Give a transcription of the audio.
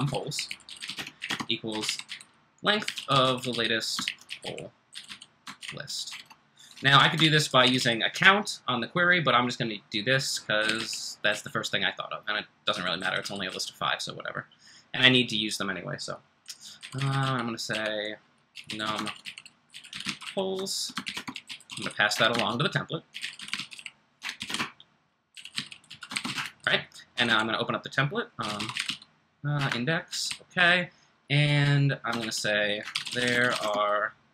poles equals length of the latest pole list. Now, I could do this by using a count on the query, but I'm just going to do this because that's the first thing I thought of, and it doesn't really matter. It's only a list of 5, so whatever. And I need to use them anyway, so I'm going to say num poles. I'm going to pass that along to the template. Right? And now I'm going to open up the template. Index, okay. And I'm going to say there are